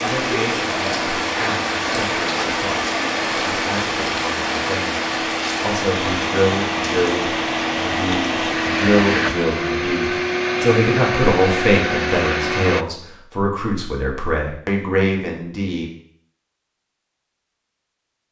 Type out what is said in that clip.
Also, we drill. So they could not put all faith in veterans' tales, for recruits were their prey. Very grave indeed.